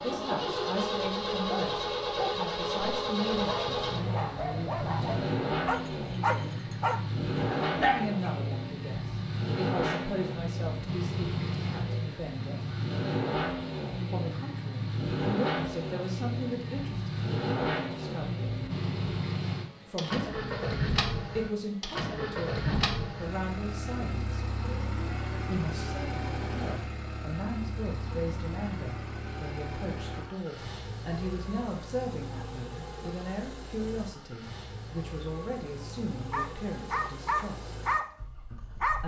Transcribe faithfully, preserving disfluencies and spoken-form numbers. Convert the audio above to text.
This house, isolated from the rest, had besides the main entrance and the gallery leading into the room I am now going to guess, if I suppose myself to be speaking to Captain Bender. On the contrary, he looked as if there was something that interested him about my discovery. From his point of view, it was impossible to account for Randall's silence. He must certainly have heard a man's voice raised in anger when he approached the door, and he was now observing that man with an air of curiosity which was already assuming the appearance of distrust.